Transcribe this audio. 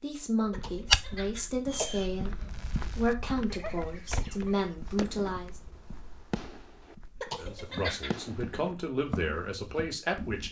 These monkeys, raised in the scale, were counterparts to men brutalized. Of Brussels, who had come to live there as a place at which